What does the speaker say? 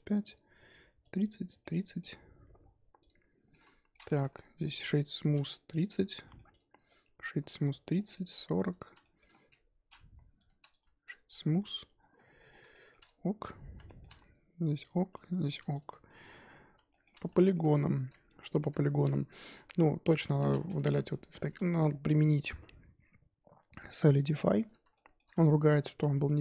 25, 30, 30. Так, здесь Shade Smooth 30. Shade Smooth 30, 40. Shade Smooth. Ок. Здесь ок, здесь ок. По полигонам. Что по полигонам? Ну, точно удалять вот в таких. Надо применить Solidify. Он ругается, что он был не